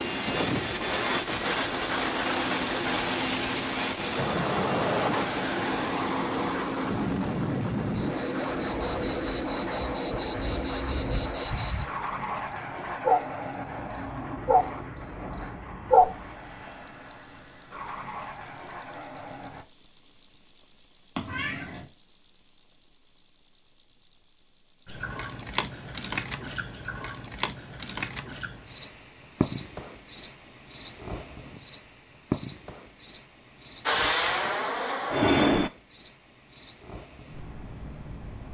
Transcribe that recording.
(no speech)